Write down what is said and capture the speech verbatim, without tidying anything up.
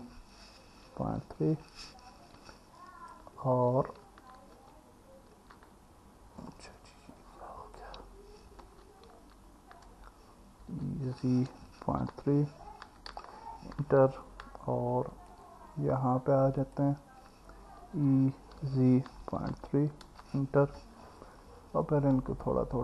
point three और जी point three inter और यहाँ पे आ जाते हैं ई जी पॉइंट थ्री इंटर और फिर इनको थोड़ा थोड़ा